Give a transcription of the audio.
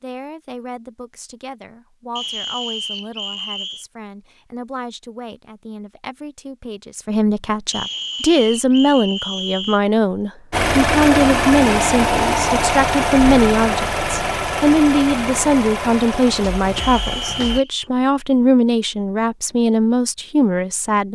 There they read the books together, Walter always a little ahead of his friend, and obliged to wait at the end of every 2 pages for him to catch up. "'Tis a melancholy of mine own, compounded of many symptoms, extracted from many objects, and indeed the sundry contemplation of my travels, in which my often rumination wraps me in a most humorous sadness.